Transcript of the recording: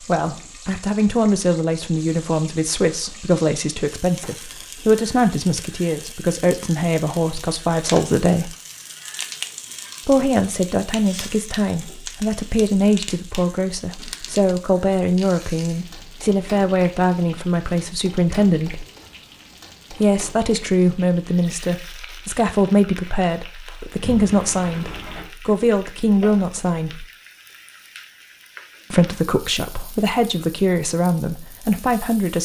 Well, after having torn the silver lace from the uniforms of his Swiss, because lace is too expensive, he would dismount his musketeers, because oats and hay of a horse cost 5 sols a day. For he answered, D'Artagnan took his time, and that appeared an age to the poor grocer. So, Colbert, in your opinion, is in a fair way of bargaining for my place of superintendent. Yes, that is true, murmured the minister. The scaffold may be prepared, but the king has not signed. Gourville, the king will not sign. In front of the cook's shop, with a hedge of the curious around them, and 500